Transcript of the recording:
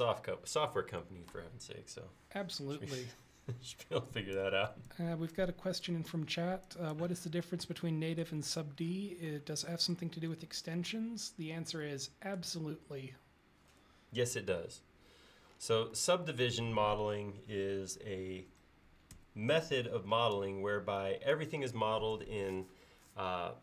software company, for heaven's sake. So absolutely. Should be able to figure that out. We've got a question in from chat. What is the difference between native and sub-D? Does it have something to do with extensions? The answer is absolutely. Yes, it does. So subdivision modeling is a method of modeling whereby everything is modeled in